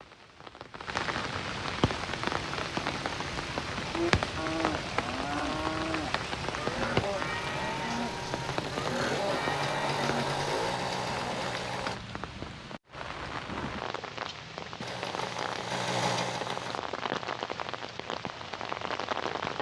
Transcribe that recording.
(no speech)